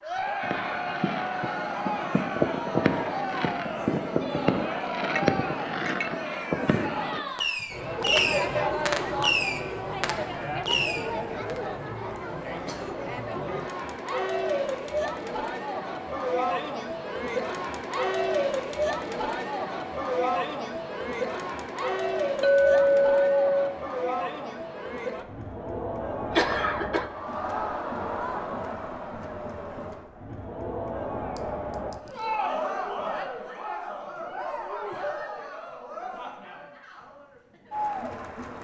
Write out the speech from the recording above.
(no speech)